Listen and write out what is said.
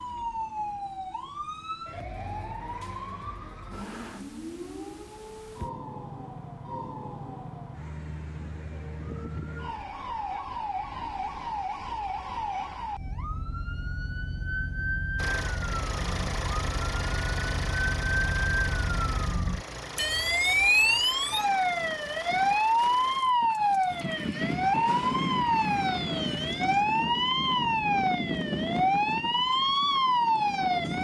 (no speech)